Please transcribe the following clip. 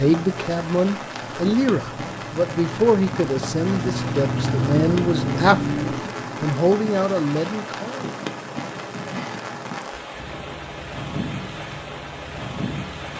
paid the cabman a lira, but before he could ascend the steps the man was after him, holding out a leaden coin.